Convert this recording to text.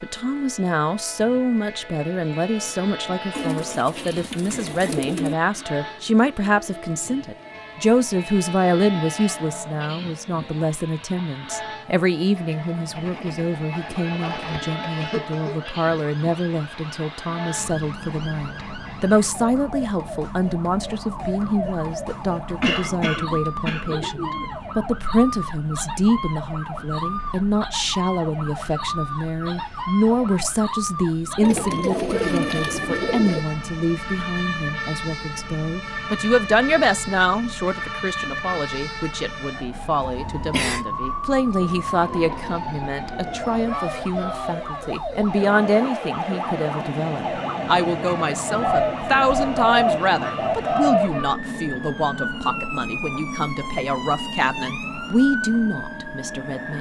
But Tom was now so much better and Letty so much like her former self that if Mrs. Redmayne had asked her, she might perhaps have consented. Joseph, whose violin was useless now, was not the less in attendance. Every evening when his work was over, he came knocking gently at the door of the parlor and never left until Tom was settled for the night. The most silently helpful, undemonstrative being he was that doctor could desire to wait upon a patient. But the print of him was deep in the heart of Letty, and not shallow in the affection of Mary, nor were such as these insignificant records for anyone to leave behind him as records go. But you have done your best now, short of a Christian apology, which it would be folly to demand of you. Plainly he thought the accompaniment a triumph of human faculty, and beyond anything he could ever develop. I will go myself 1,000 times rather. But will you not feel the want of pocket money when you come to pay a rough cabman? We do not, Mr. Redmayne.